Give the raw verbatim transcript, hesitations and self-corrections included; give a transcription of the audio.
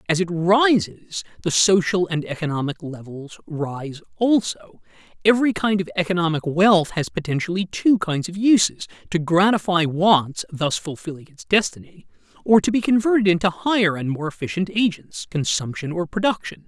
As it rises, the social and economic levels rise also. Every kind of economic wealth has potentially two kinds of uses: to gratify wants, thus fulfilling its destiny, or to be converted into higher and more efficient agents, consumption or production.